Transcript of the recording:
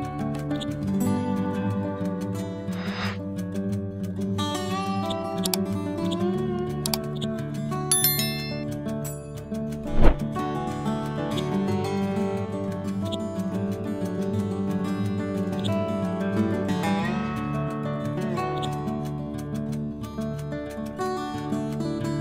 (no speech)